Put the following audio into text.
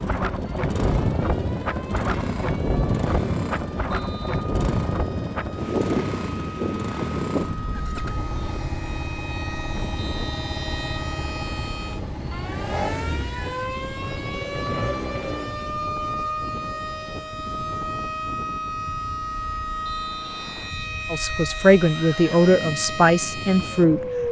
Was fragrant with the odor of spice and fruit.